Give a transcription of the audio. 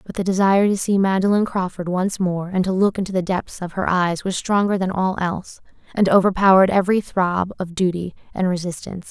but the desire to see Magdalene Crawford once more and to look into the depths of her eyes was stronger than all else, and overpowered every throb of duty and resistance.